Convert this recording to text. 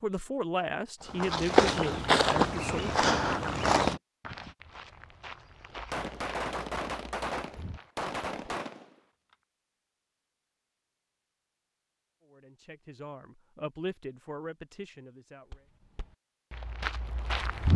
For the four last, he had lived with me as the soldier. Forward and checked his arm, uplifted for a repetition of this outrage.